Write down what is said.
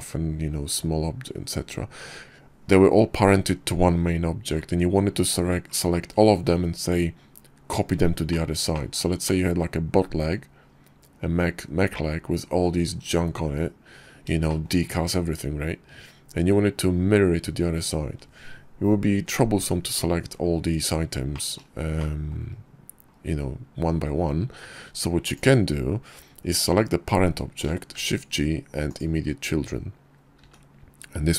and, you know, small object, etc. They were all parented to one main object, and you wanted to select all of them and say, copy them to the other side. So let's say you had like a bot leg, a mech leg with all these junk on it, you know, decals, everything, right? And you wanted to mirror it to the other side. It would be troublesome to select all these items, you know, one by one. So what you can do is select the parent object, Shift G, and immediate children. And this